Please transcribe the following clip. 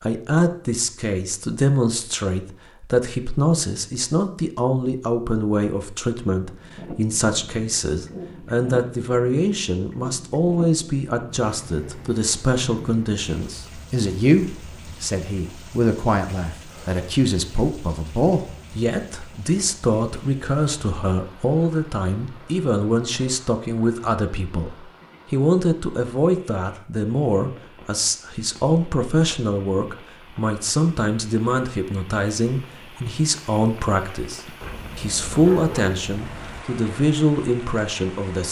I add this case to demonstrate that hypnosis is not the only open way of treatment in such cases, and that the variation must always be adjusted to the special conditions. "Is it you," said he, with a quiet laugh, "that accuses Pope of a ball?" Yet this thought recurs to her all the time, even when she is talking with other people. He wanted to avoid that the more, as his own professional work might sometimes demand hypnotizing in his own practice. His full attention to the visual impression of the